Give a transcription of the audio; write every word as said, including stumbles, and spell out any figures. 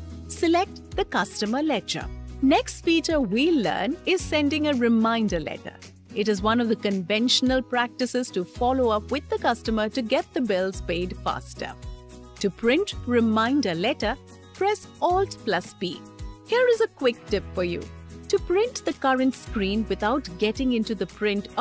Select the customer ledger. Next feature we'll learn is sending a reminder letter. It is one of the conventional practices to follow up with the customer to get the bills paid faster. To print reminder letter, press Alt plus P. Here is a quick tip for you. To print the current screen without getting into the print